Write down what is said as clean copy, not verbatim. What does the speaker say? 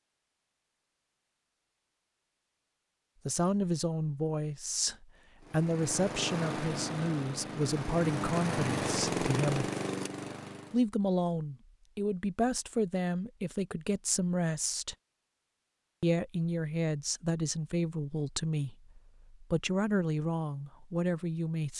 The sound of his own voice and the reception of his news was imparting confidence to him. Leave them alone. It would be best for them if they could get some rest. Yeah, in your heads, that isn't favorable to me. But you're utterly wrong, whatever you may think.